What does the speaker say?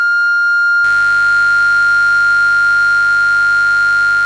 (no speech)